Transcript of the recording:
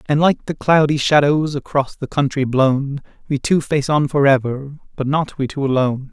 And like the cloudy shadows across the country blown, we two face on forever, but not we two alone.